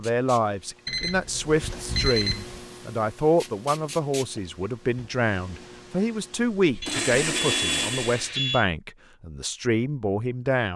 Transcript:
their lives in that swift stream, and I thought that one of the horses would have been drowned, for he was too weak to gain a footing on the western bank, and the stream bore him down.